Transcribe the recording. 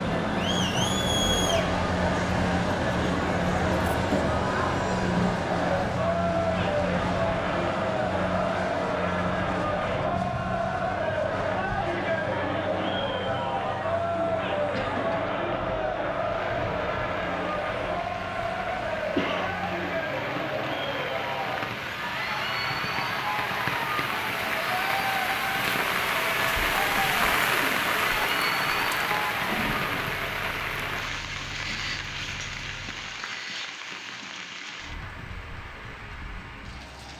(no speech)